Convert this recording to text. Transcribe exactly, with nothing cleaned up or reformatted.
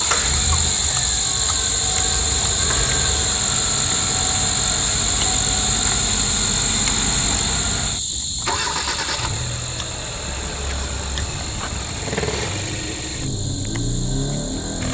(no speech)